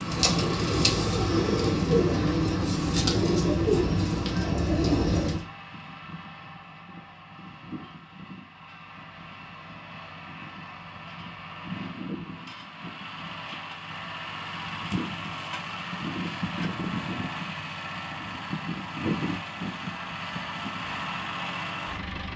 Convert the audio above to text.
(no speech)